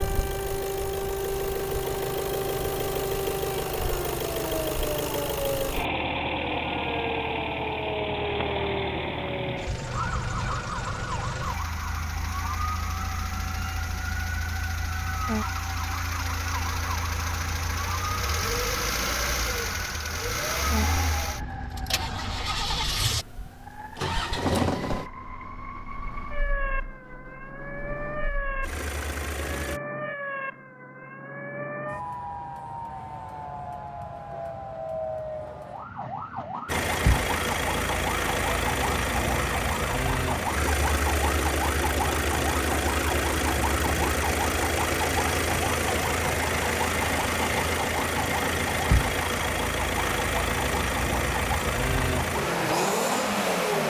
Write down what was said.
(no speech)